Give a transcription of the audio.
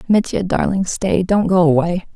Mitya, darling, stay, don't go away.